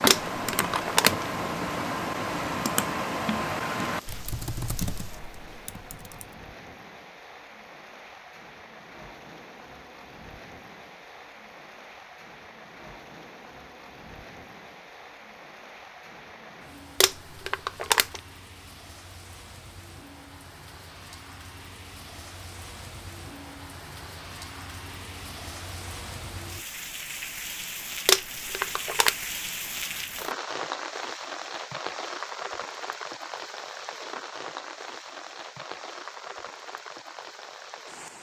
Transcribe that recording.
(no speech)